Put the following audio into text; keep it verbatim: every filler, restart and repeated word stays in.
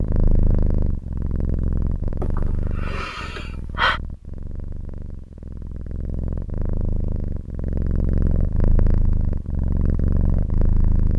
(no speech)